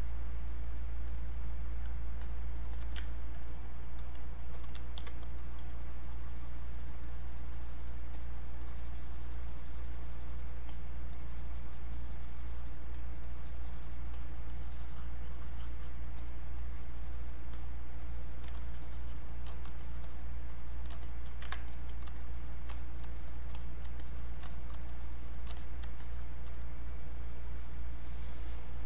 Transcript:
(no speech)